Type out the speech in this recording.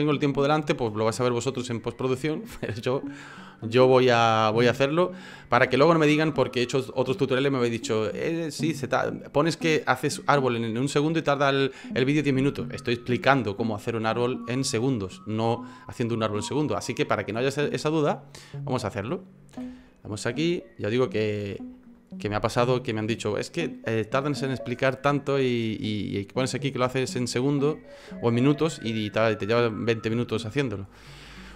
tengo el tiempo delante, pues lo vais a ver vosotros en postproducción. Yo voy a hacerlo para que luego no me digan, porque he hecho otros tutoriales, me habéis dicho, sí, pones que haces árbol en un segundo y tarda el vídeo 10 minutos. Estoy explicando cómo hacer un árbol en segundos, no haciendo un árbol en segundo. Así que para que no haya esa duda, vamos a hacerlo. Vamos aquí, ya digo que me ha pasado, que me han dicho, es que tardan en explicar tanto y pones aquí que lo haces en segundo o en minutos y te lleva 20 minutos haciéndolo.